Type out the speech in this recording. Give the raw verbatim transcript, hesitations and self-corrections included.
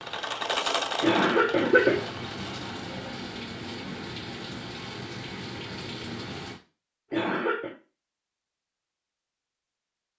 (no speech)